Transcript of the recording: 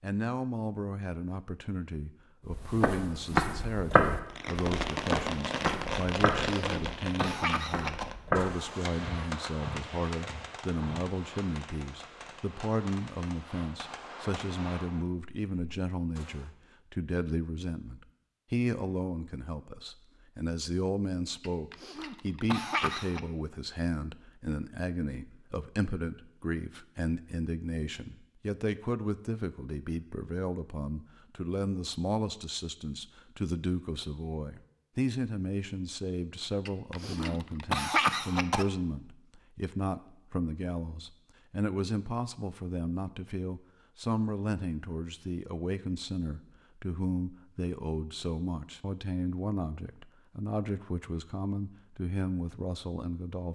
And now Marlborough had an opportunity of proving the sincerity of those professions by which he had obtained from her, well described by himself as harder than a marble chimney-piece, the pardon of an offense such as might have moved even a gentle nature to deadly resentment. He alone can help us. And as the old man spoke, he beat the table with his hand in an agony of impotent grief and indignation. Yet they could with difficulty be prevailed upon to lend the smallest assistance to the Duke of Savoy. These intimations saved several of the malcontents from imprisonment, if not from the gallows, and it was impossible for them not to feel some relenting towards the awakened sinner to whom they owed so much. Attained one object, an object which was common to him with Russell and Godolphin.